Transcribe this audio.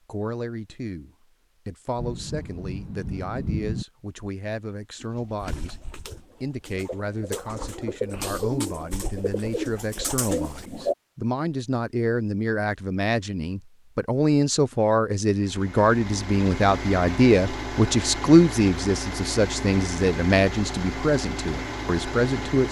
Corollary 2. It follows, secondly, that the ideas which we have of external bodies indicate rather the constitution of our own body than the nature of external bodies. The mind does not err in the mere act of imagining, but only insofar as it is regarded as being without the idea, which excludes the existence of such things as it imagines to be present to it, or is present to it